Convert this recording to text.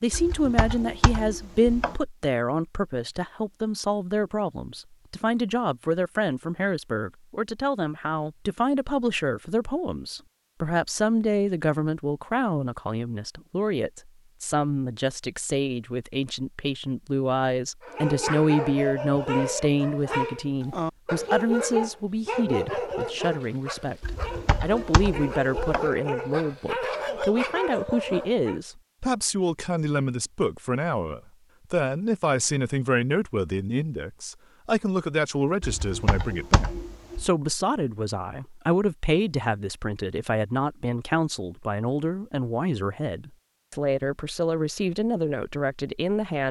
They seem to imagine that he has been put there on purpose to help them solve their problems, to find a job for their friend from Harrisburg, or to tell them how to find a publisher for their poems. Perhaps someday the government will crown a columnist laureate, some majestic sage with ancient patient blue eyes and a snowy beard nobly stained with nicotine, whose utterances will be heeded with shuddering respect. I don't believe we'd better put her in a roll book till we find out who she is. Perhaps you will kindly lend me this book for an hour. Then, if I see anything very noteworthy in the index, I can look at the actual registers when I bring it back. So besotted was I would have paid to have this printed if I had not been counseled by an older and wiser head. Later, Priscilla received another note directed in the hand